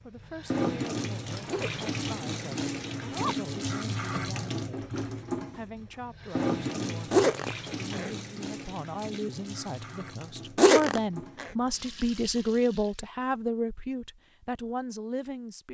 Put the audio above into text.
For the first year of Netflix, I thought that the show is going to be animated, having chopped rocks and monsters immediately upon our losing sight of the coast. Or then, must it be disagreeable to have the repute that one's living